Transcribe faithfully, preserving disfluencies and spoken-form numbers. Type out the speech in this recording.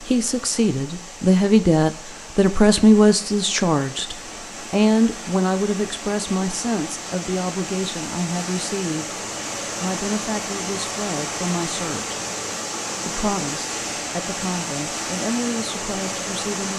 He succeeded. The heavy debt that oppressed me was discharged, and when I would have expressed my sense of the obligation I had received, my benefactor was fled from my search. The promise at the convent, and Emily was surprised to perceive in